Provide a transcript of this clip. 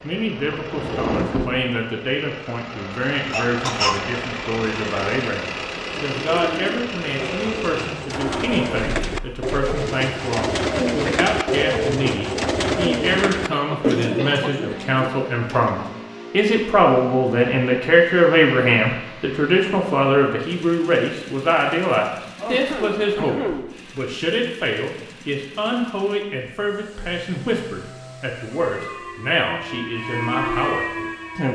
Many biblical scholars claim that the data point to variant versions of the different stories about Abraham. Does God ever command any person to do anything that the person thinks wrong? Without asking need, he ever comes with his message of counsel and promise. Is it probable that in the character of Abraham, the traditional father of the Hebrew race was idealized? This was his hope, but should it fail, his unholy and fervent passion whispered, at the worst, now she is in my power.